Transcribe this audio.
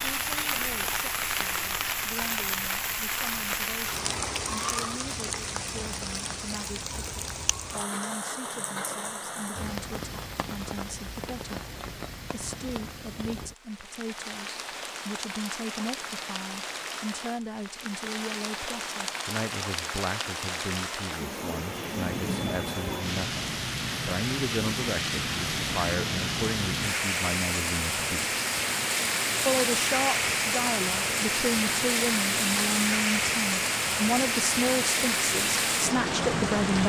While the men seated themselves and began to attack the contents of the kettle. The stew of meat and potatoes, which had been taken off the fire and turned out into a yellow platter. Tonight was as black as had been the previous one. Tonight is absolutely nothing. But I need a general direction to use the fire and accordingly conclude my magazine of speech. Followed a sharp dialogue between the two women in the unknown tongue, and one of the small sphinxes snatched at the bread and